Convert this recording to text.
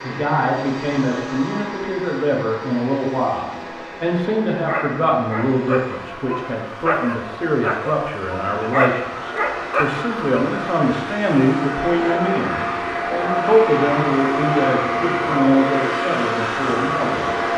The guy became as communicative as ever in a little while, and seemed to have forgotten the little difference which had threatened a serious rupture in our relations. There was simply a misunderstanding between them and both of them would be as good friends as ever before.